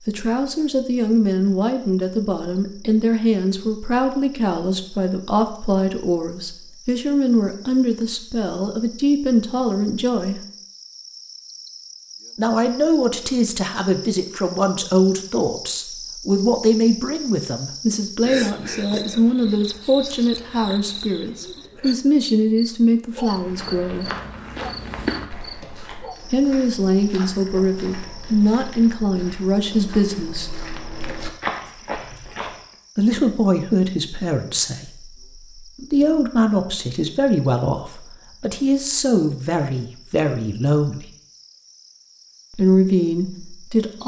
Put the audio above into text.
The trousers of the young men widened at the bottom, and their hands were proudly calloused by the oft-plied oars. The fishermen were under the spell of a deep and tolerant joy. "Now I know what it is to have a visit from one's old thoughts, with what they may bring with them." Mrs. Blaylock said, as one of those fortunate higher spirits whose mission it is to make the flowers grow. Henry is lank and soporific, not inclined to rush his business. The little boy heard his parents say, "The old man opposite is very well off, but he is so very, very lonely." And Ravine did